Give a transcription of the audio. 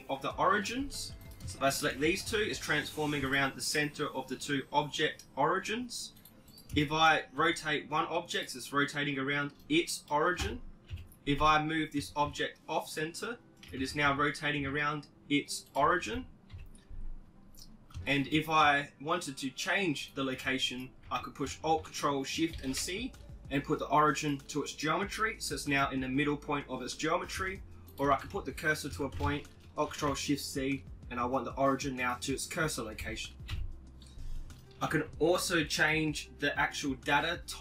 of the origins. So if I select these two, it's transforming around the center of the two object origins. If I rotate one object, it's rotating around its origin. If I move this object off center, it is now rotating around its origin. And if I wanted to change the location, I could push Alt, Control, Shift and C and put the origin to its geometry, so it's now in the middle point of its geometry. Or I could put the cursor to a point, Alt, Control, Shift, C, and I want the origin now to its cursor location. I can also change the actual data